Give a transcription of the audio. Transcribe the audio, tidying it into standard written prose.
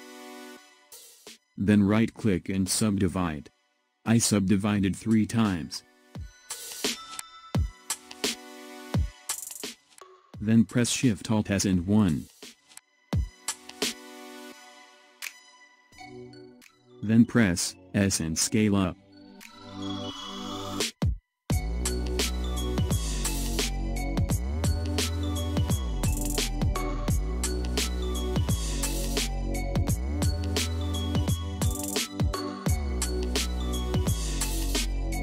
Then right-click and subdivide. I subdivided 3 times. Then press Shift-Alt-S and 1. Then press S and scale up.